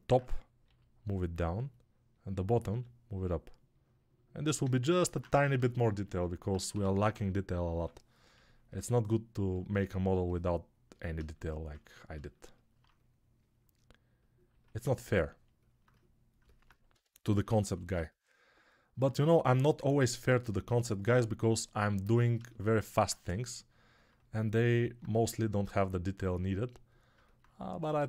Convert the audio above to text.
top, move it down, and the bottom, move it up. And this will be just a tiny bit more detail, because we are lacking detail a lot. It's not good to make a model without any detail like I did. It's not fair to the concept guy. But you know, I'm not always fair to the concept guys, because I'm doing very fast things and they mostly don't have the detail needed. But I